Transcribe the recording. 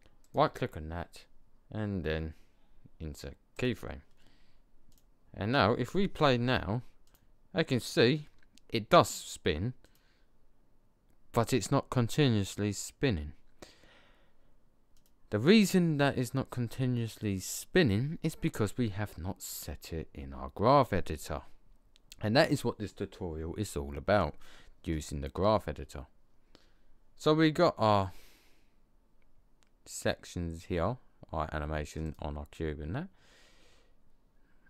right click on that, and then insert keyframe. And now if we play now, I can see it does spin, but it's not continuously spinning. The reason that it's not continuously spinning is because we have not set it in our graph editor. And that is what this tutorial is all about, using the graph editor. So we got our sections here, our animation on our cube and that.